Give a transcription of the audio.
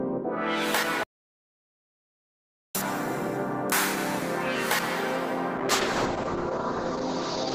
(no speech)